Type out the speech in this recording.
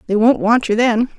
They won't want you then.